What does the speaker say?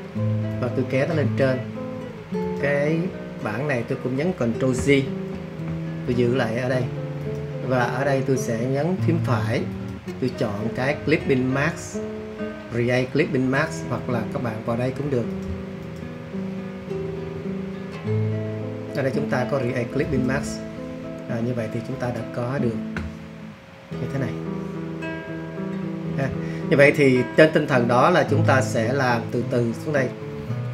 và tôi kéo nó lên trên. Cái bảng này tôi cũng nhấn Ctrl G, tôi giữ lại ở đây, và ở đây tôi sẽ nhấn phím phải, tôi chọn cái Clipping Mask, Create Clipping Mask, hoặc là các bạn vào đây cũng được. Ở đây chúng ta có Create Clipping Mask. Như vậy thì chúng ta đã có được như thế này. Như vậy thì trên tinh thần đó là chúng ta sẽ làm từ từ xuống đây.